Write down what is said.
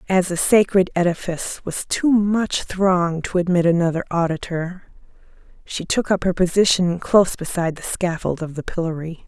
as the sacred edifice was too much thronged to admit another auditor. She took up her position close beside the scaffold of the pillory.